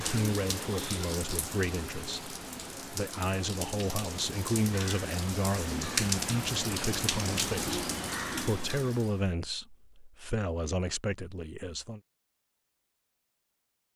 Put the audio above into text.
King read for a few moments with great interest. The eyes of the whole house, including those of Anne Garland, being anxiously fixed upon his face. For terrible events fell as unexpectedly as thunder.